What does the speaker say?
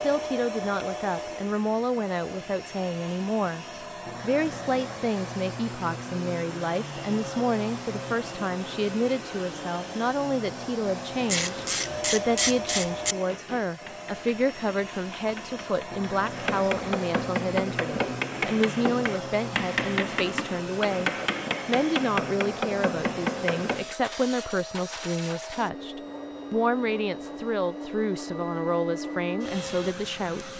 Still Tito did not look up, and Romola went out without saying any more. Very slight things make epochs in married life, and this morning, for the first time, she admitted to herself not only that Tito had changed, but that he had changed towards her. A figure covered from head to foot in black cowl and mantle had entered it, and was kneeling with bent head and with face turned away. Men did not really care about these things, except when their personal spleen was touched. Warm radiance thrilled through Savonarola's frame, and so did the shout.